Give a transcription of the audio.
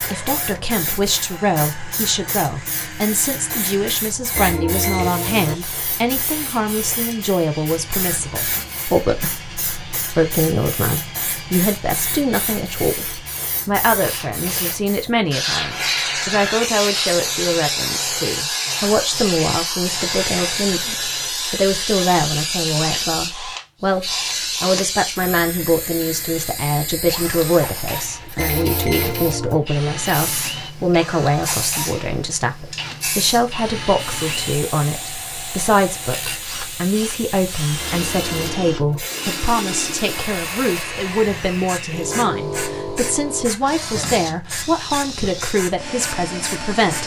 If Dr. Kemp wished to row, he should go, and since the Jewish Mrs. Grundy was not on hand, anything harmlessly enjoyable was permissible. Albert, broke in the old man, you had best do nothing at all. My other friends have seen it many a time, but I thought I would show it to your reverence, too. I watched them a while from Mr. Biddell's window, but they were still there when I came away at last. Well, I will dispatch my man who brought the news to Mr. Eyre to bid him to avoid the place, and you two, Mr. Alban and myself, will make our way across the border into Stafford. The shelf had a box or two on it, besides books, and these he opened and set on the table. Had promised to take care of Ruth, it would have been more to his mind, but since his wife was there, what harm could accrue that his presence would prevent?